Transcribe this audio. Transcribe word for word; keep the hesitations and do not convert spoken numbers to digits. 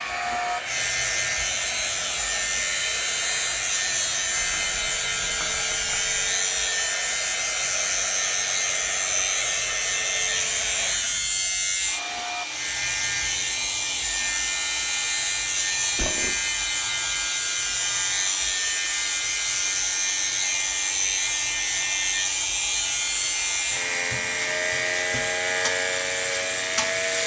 (no speech)